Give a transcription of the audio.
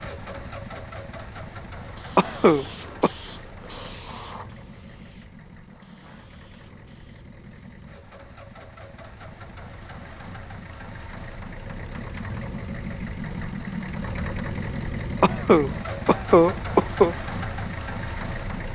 (no speech)